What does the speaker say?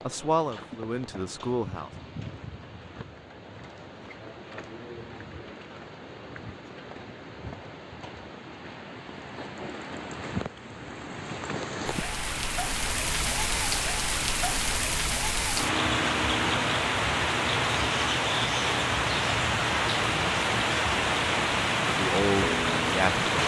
A swallow flew into the schoolhouse. The old cat.